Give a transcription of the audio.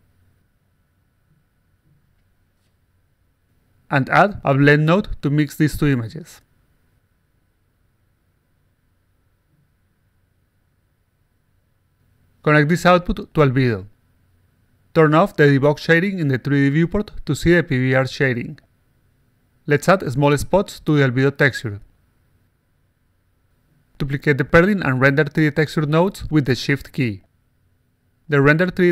and add a blend node to mix these two images. Connect this output to Albedo. Turn off the debug shading in the 3D viewport to see the PBR shading. Let's add small spots to the Albedo texture. Duplicate the Perlin and Render 3D texture nodes with the Shift key. The Render 3D